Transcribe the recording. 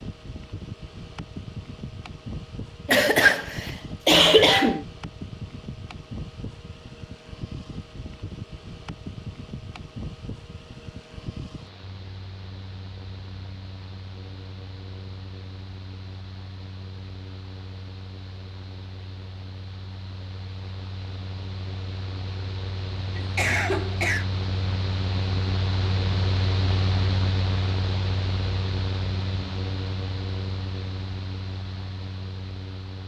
(no speech)